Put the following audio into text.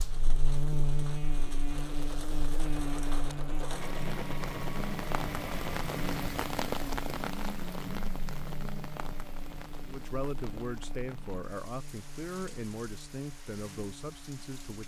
Relative words stand for are often clearer and more distinct than of those substances to which